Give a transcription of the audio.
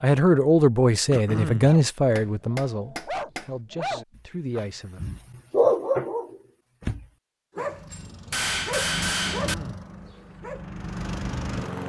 I had heard older boys say that if a gun is fired with the muzzle held just through the ice of them,